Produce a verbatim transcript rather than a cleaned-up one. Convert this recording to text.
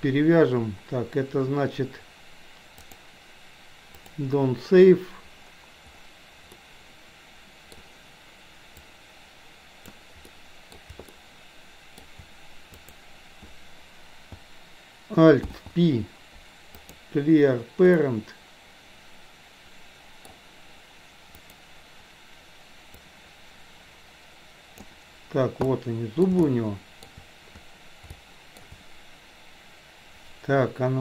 Перевяжем. Так, это значит don't save. Alt P clear parent. Так, вот они, зубы у него. Так, оно